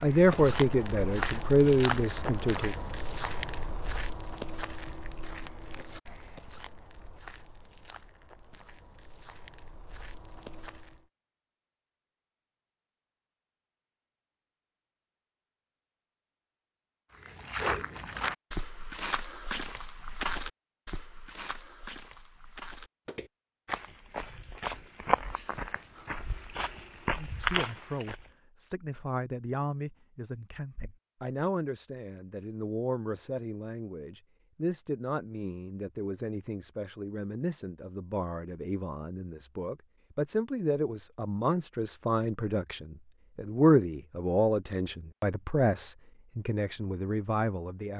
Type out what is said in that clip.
I therefore think it better to prelude this interlude. To and fro signify that the army is encamping. I now understand that in the warm Rossetti language, this did not mean that there was anything specially reminiscent of the Bard of Avon in this book, but simply that it was a monstrous fine production and worthy of all attention by the press in connection with the revival of the